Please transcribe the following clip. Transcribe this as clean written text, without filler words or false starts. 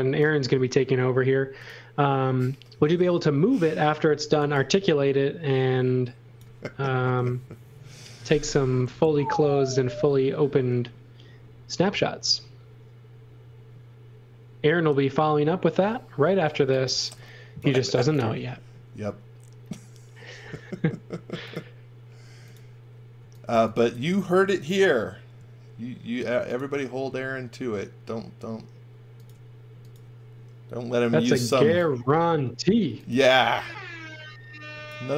and Aaron's going to be taking over here. Would you be able to move it after it's done, articulate it, and take some fully closed and fully opened snapshots? Aaron will be following up with that right after this. He just doesn't know it yet. Yep. But you heard it here. You everybody hold Aaron to it. Don't let him use some. That's a guarantee. Yeah.